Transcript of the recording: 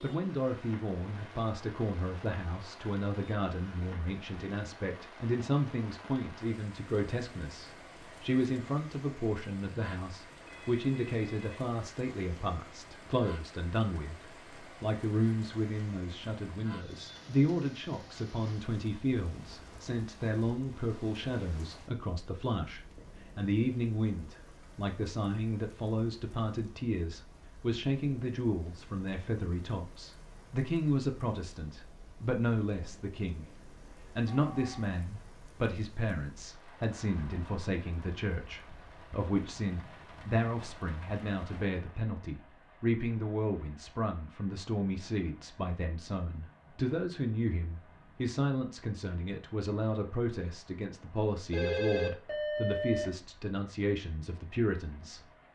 But when Dorothy Vaughan had passed a corner of the house to another garden, more ancient in aspect, and in some things quaint even to grotesqueness, she was in front of a portion of the house which indicated a far statelier past, closed and done with, like the rooms within those shuttered windows. The ordered shocks upon 20 fields sent their long purple shadows across the flush, and the evening wind, like the sighing that follows departed tears, was shaking the jewels from their feathery tops. The king was a Protestant, but no less the king, and not this man, but his parents, had sinned in forsaking the church, of which sin their offspring had now to bear the penalty, reaping the whirlwind sprung from the stormy seeds by them sown. To those who knew him, his silence concerning it was a louder protest against the policy of Laud than the fiercest denunciations of the Puritans.